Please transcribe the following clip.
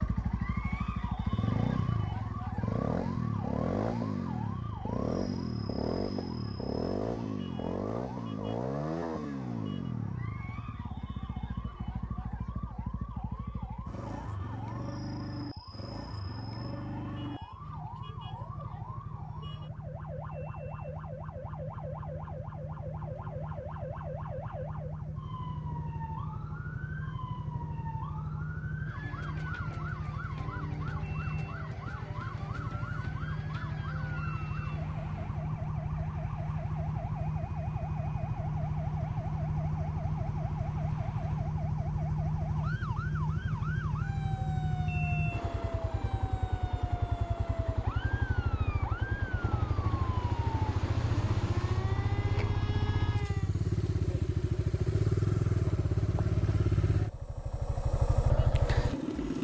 (no speech)